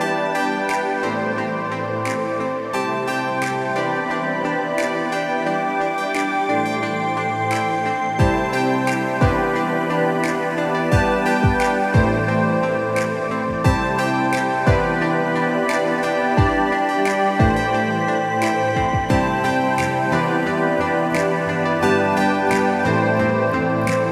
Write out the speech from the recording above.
(no speech)